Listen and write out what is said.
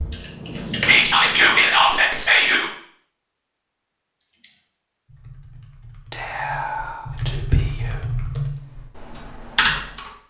Please type you in object, say you. Dare to be you.